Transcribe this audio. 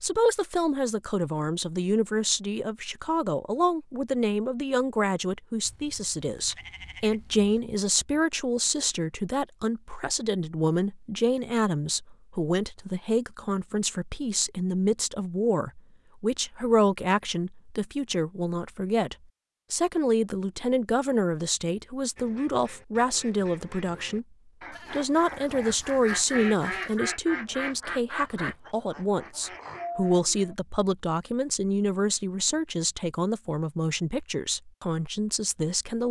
Suppose the film has the coat of arms of the University of Chicago, along with the name of the young graduate whose thesis it is. Aunt Jane is a spiritual sister to that unprecedented woman, Jane Addams, who went to the Hague Conference for Peace in the midst of war, which heroic action the future will not forget. Secondly, the lieutenant governor of the state, who is the Rudolf Rassendyll of the production, does not enter the story soon enough and is too James K. Hackety all at once, who will see that the public documents and university researches take on the form of motion pictures. Conscience as this, can the